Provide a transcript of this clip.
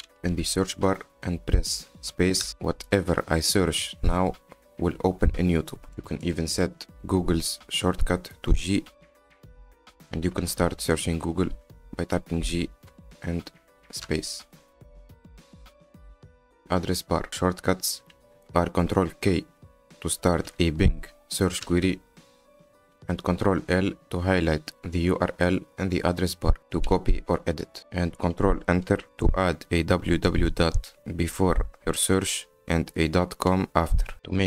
in the search bar and press space. Whatever I search now will open in YouTube. You can even set Google's shortcut to G, and you can start searching Google by typing G and space. Address bar shortcuts are Control K to start a Bing search query and Control L to highlight the URL in the address bar to copy or edit, and Control Enter to add a www before your search and a .com after to make